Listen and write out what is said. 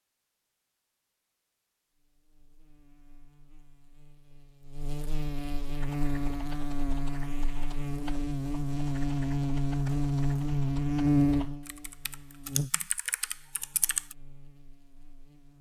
(no speech)